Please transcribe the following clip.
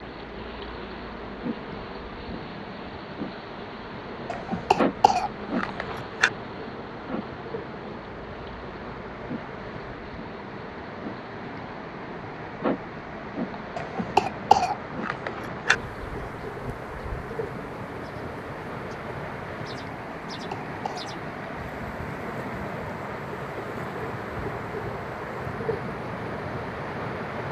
(no speech)